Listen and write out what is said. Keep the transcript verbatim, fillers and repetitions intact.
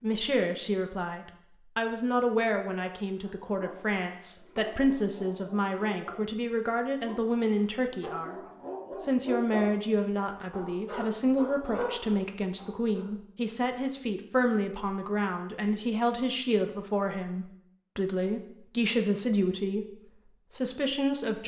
"Monsieur," she replied, "I was not aware when I came to the court of France that princesses of my rank were to be regarded as the women in Turkey are. Since your marriage you have not, I believe, had a single reproach to make against the queen." He set his feet firmly upon the ground, and he held his shield before him. "Diddley, Guiche's assiduity, suspicions of